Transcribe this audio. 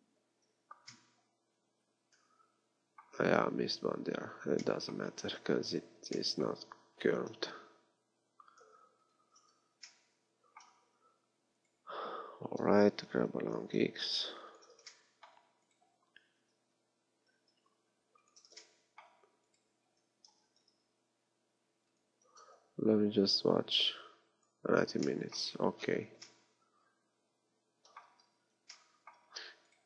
I missed one there. It doesn't matter because it is not curved. Alright, grab along X. Let me just watch 90 minutes. Okay.